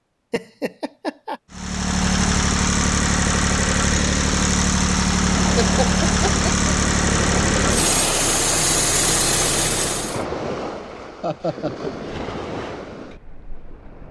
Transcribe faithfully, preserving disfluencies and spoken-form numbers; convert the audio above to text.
(no speech)